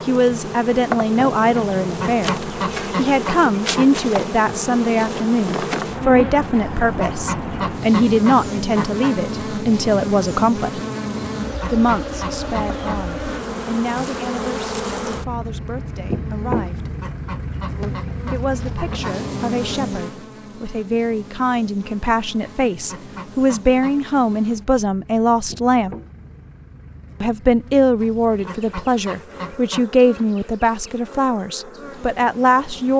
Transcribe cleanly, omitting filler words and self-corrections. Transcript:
He was evidently no idler in the fair. He had come into it that Sunday afternoon for a definite purpose, and he did not intend to leave it until it was accomplished. The months sped on, and now the anniversary of her father's birthday arrived. It was the picture of a shepherd, with a very kind and compassionate face, who was bearing home in his bosom a lost lamb. "You have been ill rewarded for the pleasure which you gave me with the basket of flowers, but at last